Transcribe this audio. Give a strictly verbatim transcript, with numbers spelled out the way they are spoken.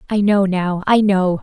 I know now, I know.